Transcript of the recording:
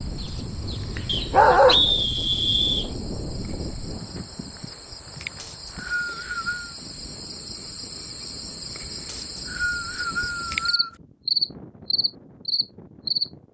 (no speech)